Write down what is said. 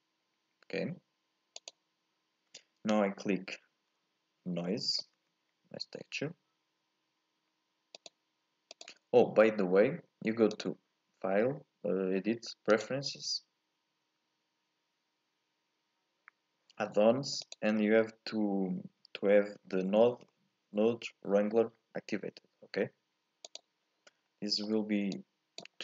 Okay. Now I click noise, noise texture. Oh, by the way, you go to File, Edit, Preferences, Add-ons, and you have to have the Node Wrangler activated. Okay, this will be